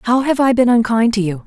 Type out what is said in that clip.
How have I been unkind to you?